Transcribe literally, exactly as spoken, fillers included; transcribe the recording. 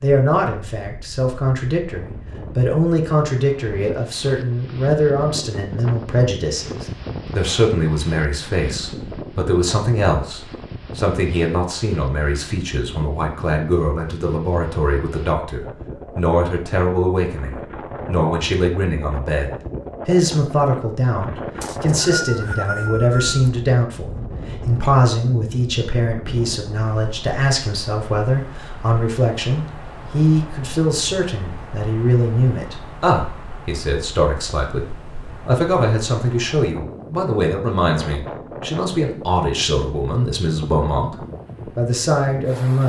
They are not, in fact, self-contradictory, but only contradictory of certain rather obstinate mental prejudices. There certainly was Mary's face, but there was something else. Something he had not seen on Mary's features when the white-clad girl entered the laboratory with the doctor, nor at her terrible awakening, nor when she lay grinning on the bed. His methodical doubt consisted in doubting whatever seemed doubtful, in pausing with each apparent piece of knowledge to ask himself whether, on reflection, he could feel certain that he really knew it. Ah, he said, starting slightly. I forgot I had something to show you. By the way, that reminds me. She must be an oddish sort of woman, this Missus Beaumont. By the side of her mother.